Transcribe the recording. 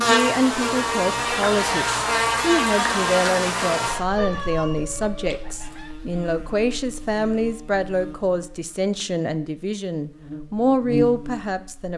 He and people talk politics. He had to then only talk silently on these subjects. In loquacious families, Bradlaugh caused dissension and division, more real perhaps than